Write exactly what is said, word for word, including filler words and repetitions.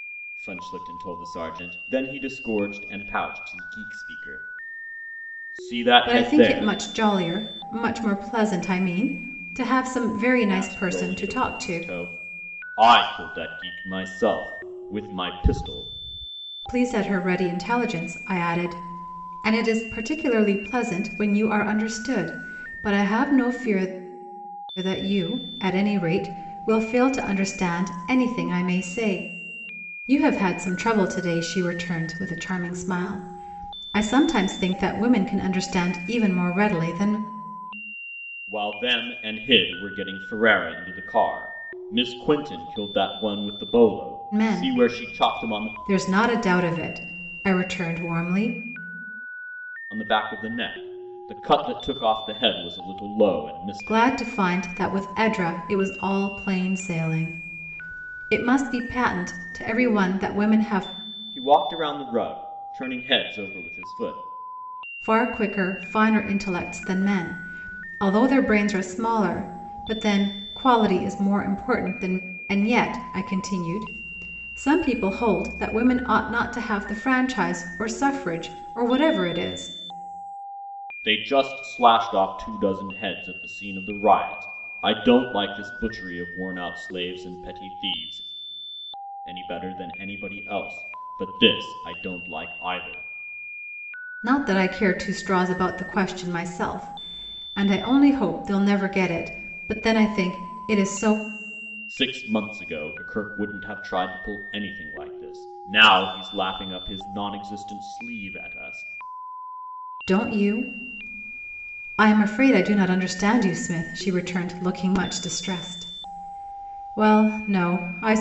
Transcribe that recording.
von Schlichten told the sergeant. Then he disgorged and pouched his geek speaker. See that but head I think there? It much jollier, much more pleasant, I mean, to have some very nice person to talk to. I killed that geek myself, with my pistol. Pleased at her ready intelligence, I added, and it is particularly pleasant when you are understood, but I have no fear that you, at any rate, will fail to understand anything I may say. You have had some trouble today, she returned with a charming smile. I sometimes think that women can understand even more readily than... While them and Hid were getting Ferreira into the car, Miss Quinton killed that one with the bolo. Men. See where she chopped him on the... There's not a doubt of it, I returned warmly. On the back of the neck. The cut that took off the head was a little low and missed. Glad to find that with Edra it was all plain sailing. It must be patent to everyone that women have... He walked around the rug, turning heads over with his foot. Far quicker, finer intellects than men, although their brains are smaller, but then quality is more important than... And yet, I continued, some people hold that women ought not to have the franchise or suffrage or whatever it is. They just slashed off two dozen heads at the scene of the riot. I don't like this butchery of worn-out slaves and petty thieves any better than anybody else, but this I don't like either. Not that I care two straws about the question myself, and I only hope they'll never get it, but then I think it is so... Six months ago, Kirk wouldn't have tried to pull anything like this. Now he's laughing up his non-existent sleeve at us. Don't you? I am afraid I do not understand you, Smith, she returned, looking much distressed. Well, no, I